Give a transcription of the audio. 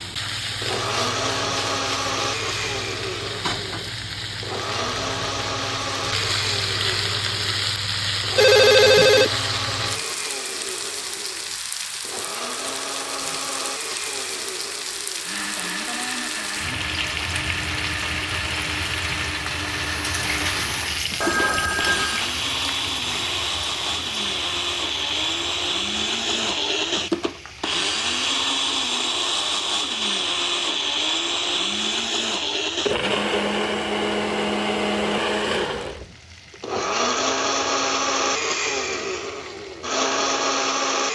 (no speech)